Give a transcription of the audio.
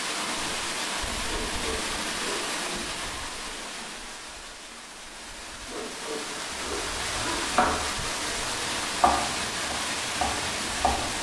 (no speech)